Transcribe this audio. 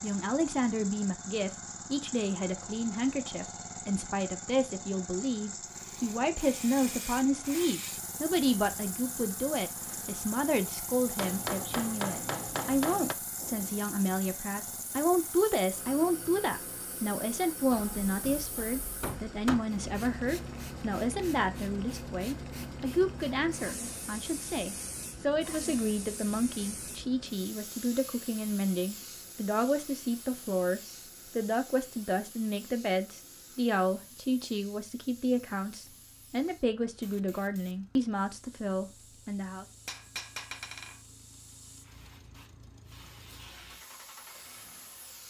Yung Alexander B. McGiff each day had a clean handkerchief. In spite of this, if you'll believe, he wiped his nose upon his sleeve. Nobody but a goop would do it. His mother'd scold him if she knew it. "I won't," says young Amelia Pratt. "I won't do this, I won't do that." Now isn't won't the naughtiest word that anyone has ever heard? Now isn't that the rudest way? A goop could answer, I should say. So it was agreed that the monkey, Chi-Chi, was to do the cooking and mending. The dog was to sweep the floors. The duck was to dust and make the beds. The owl, Choo-Choo, was to keep the accounts. And the pig was to do the gardening. These mouths to fill, and the house.